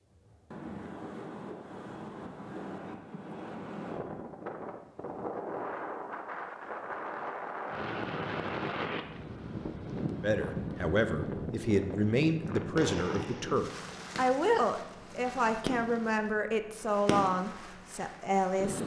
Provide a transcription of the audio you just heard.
Better, however, if he had remained the prisoner of the Turk. I will, if I can remember it so long, said Alice.